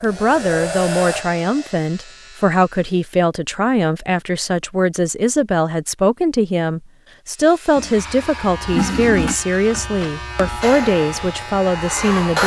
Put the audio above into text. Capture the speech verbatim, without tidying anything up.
Her brother, though more triumphant, for how could he fail to triumph after such words as Isabel had spoken to him, still felt his difficulties very seriously. For four days which followed the scene in the